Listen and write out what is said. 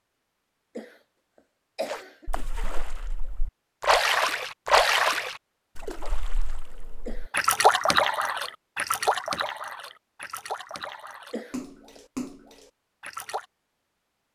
(no speech)